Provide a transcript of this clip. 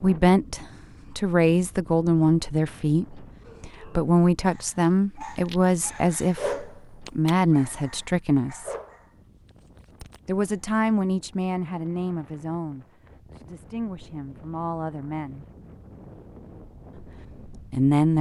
We bent to raise the golden one to their feet, but when we touched them, it was as if madness had stricken us. There was a time when each man had a name of his own to distinguish him from all other men. And then